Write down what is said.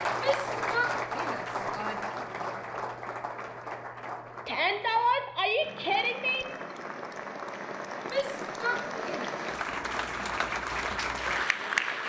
$10? Are you kidding me?